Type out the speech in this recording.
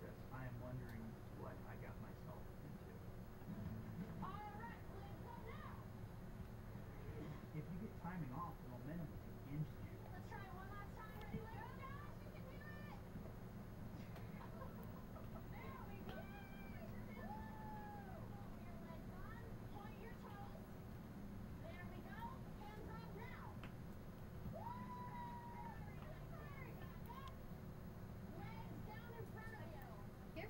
I am wondering what I got myself into. Alright, well, come now. If you get timing off, the momentum will be against you. Let's try it one last time. Ready, let go, guys. You can do it. There we go. Hold your legs on. Point your toes. There we go. Hands up now. Very good. Legs down in front of you. Here.